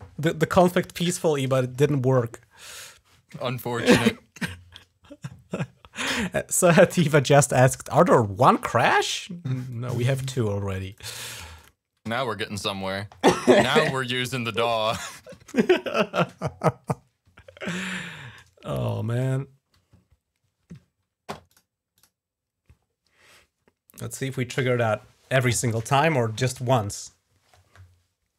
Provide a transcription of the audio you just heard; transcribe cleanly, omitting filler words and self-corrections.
the conflict peacefully, but it didn't work. Unfortunate. Sativa just asked, are there 1 crash? No, we have 2 already. Now we're getting somewhere. Now we're using the DAW. Oh, man. Let's see if we trigger that every single time or just once.